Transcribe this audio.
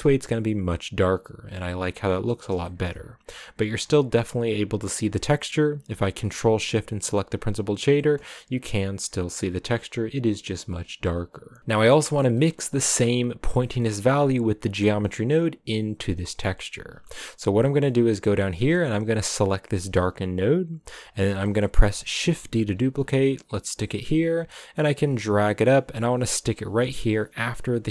way it's going to be much darker, and I like how that looks a lot better. But you're still definitely able to see the texture. If I Control Shift and select the principled shader, you can still see the texture. It is just much darker. Now I also want to mix the same pointiness value with the geometry node into this texture. So what I'm going to do is go down here and I'm going to select this darken node, and then I'm going to press Shift D to duplicate. Let's stick it here, and I can drag it up, and I want to stick it right here after the